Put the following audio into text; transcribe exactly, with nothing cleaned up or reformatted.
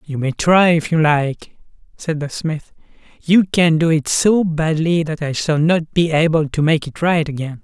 "You may try if you like," said the smith. "You can do it so badly that I shall not be able to make it right again."